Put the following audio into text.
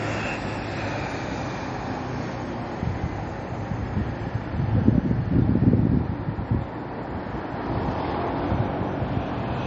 (no speech)